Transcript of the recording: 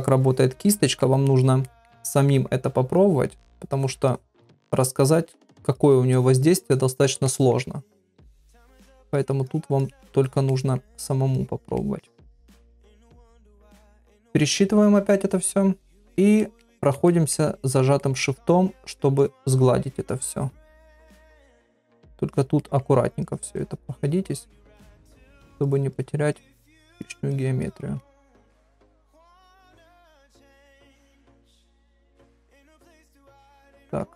работает кисточка, вам нужно самим это попробовать, потому что рассказать, какое у нее воздействие, достаточно сложно. Поэтому тут вам только нужно самому попробовать. Пересчитываем опять это все и проходимся зажатым шифтом, чтобы сгладить это все. Только тут аккуратненько все это проходитесь, чтобы не потерять лишнюю геометрию. Так,